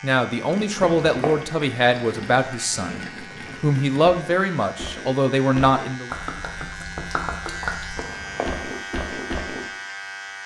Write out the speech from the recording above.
Now, the only trouble that Lord Tubby had was about his son, whom he loved very much, although they were not in the